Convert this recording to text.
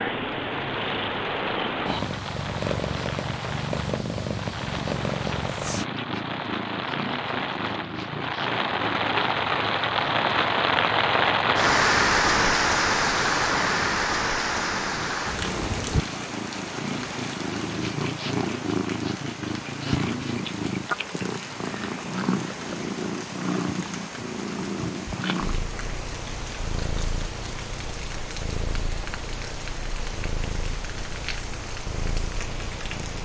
(no speech)